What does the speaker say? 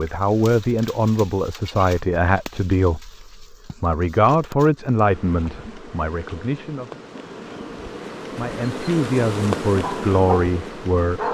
with how worthy and honourable a society I had to deal. My regard for its enlightenment, my recognition of my enthusiasm for its glory were